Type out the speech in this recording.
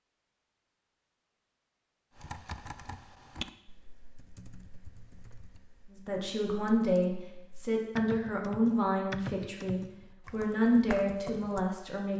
That she would one day sit under her own vine and fig tree, where none dared to molest or make